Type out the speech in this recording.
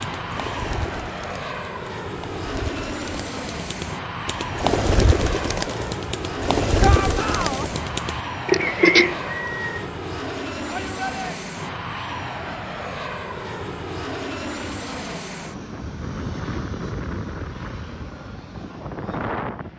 (no speech)